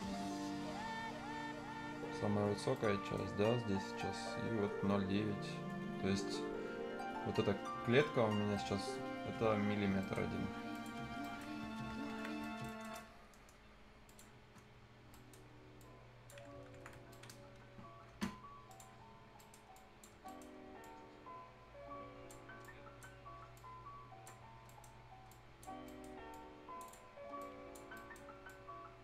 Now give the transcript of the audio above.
Самая высокая часть, да, здесь сейчас, и вот 0,9. То есть вот эта клетка у меня сейчас, это миллиметр 1.